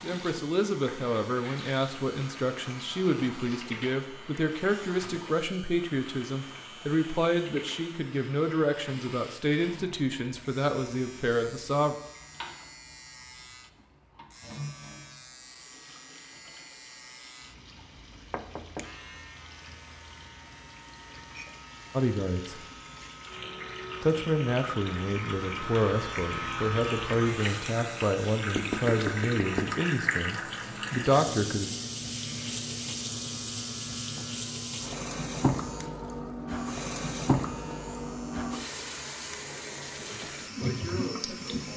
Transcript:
Empress Elizabeth, however, when asked what instructions she would be pleased to give, with her characteristic Russian patriotism, had replied that she could give no directions about state institutions, for that was the affair of the sovereign. Bodyguards. Dutchmen naturally made but a poor escort, for had the party been attacked by a wandering tribe of natives of Indistan, the doctor could have...